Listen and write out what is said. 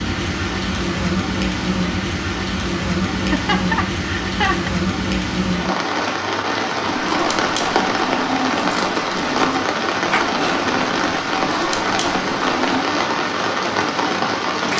(no speech)